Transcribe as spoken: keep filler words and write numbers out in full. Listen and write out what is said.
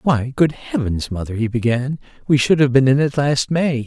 "Why, good heavens, Mother," he began, "we should have been in it last May."